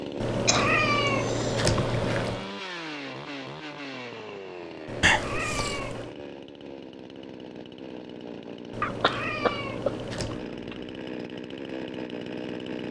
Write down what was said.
(no speech)